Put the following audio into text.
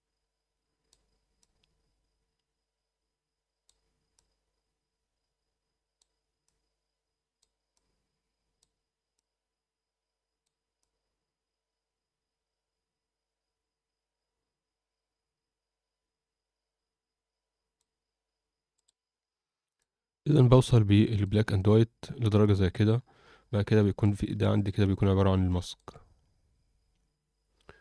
إذا بوصل بالبلاك اند وايت لدرجة زي كده. بعد كده بيكون ده عندي كده بيكون عبارة عن الماسك.